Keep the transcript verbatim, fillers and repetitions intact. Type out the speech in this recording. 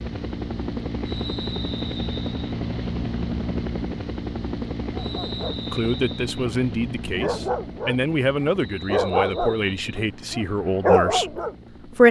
Clue that this was indeed the case. And then we have another good reason why the poor lady should hate to see her old nurse.